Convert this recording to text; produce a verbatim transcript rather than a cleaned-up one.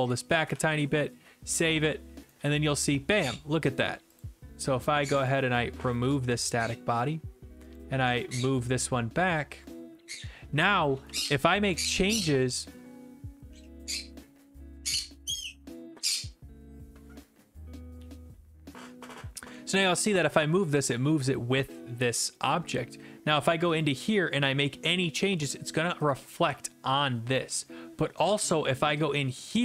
pull this back a tiny bit, save it, and then you'll see, bam, look at that. So if I go ahead and I remove this static body and I move this one back, now if I make changes, so now you'll see that if I move this, it moves it with this object. Now, if I go into here and I make any changes, it's going to reflect on this. But also, if I go in here,